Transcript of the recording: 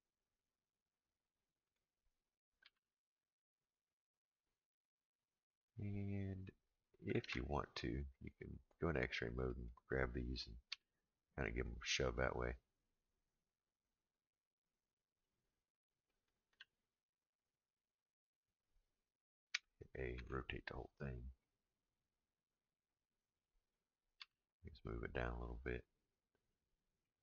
And if you want to, you can go into X-ray mode and grab these and kind of give them a shove that way. Hit A, rotate the whole thing. Let's move it down a little bit.